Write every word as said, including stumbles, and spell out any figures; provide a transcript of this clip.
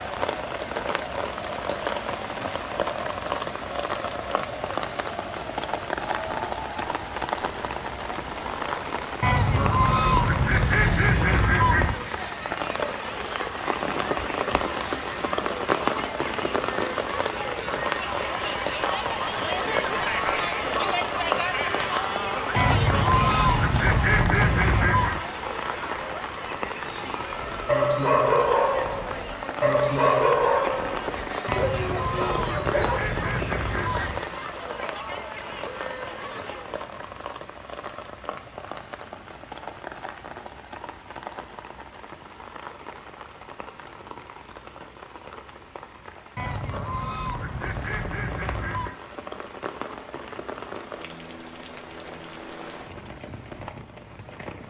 (no speech)